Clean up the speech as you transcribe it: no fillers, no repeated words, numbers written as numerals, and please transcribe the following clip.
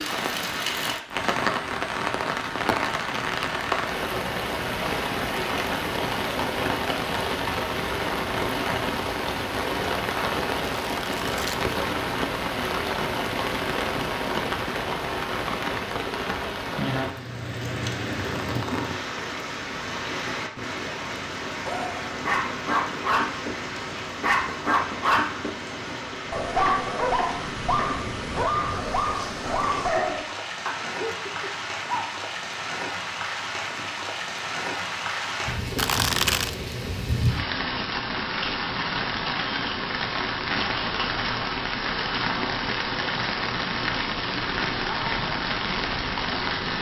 (no speech)